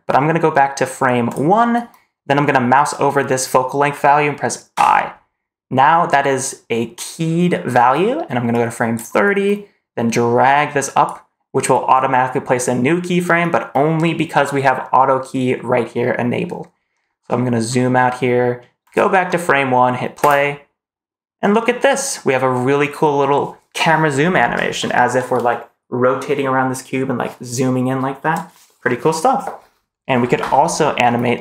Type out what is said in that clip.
But I'm going to go back to frame 1, then I'm going to mouse over this focal length value and press I. Now that is a keyed value, and I'm going to go to frame 30, then drag this up, which will automatically place a new keyframe, but only because we have auto key right here enabled. So I'm going to zoom out here, go back to frame 1, hit play, and look at this. We have a really cool little camera zoom animation, as if we're like rotating around this cube and like zooming in like that. Pretty cool stuff. And we could also animate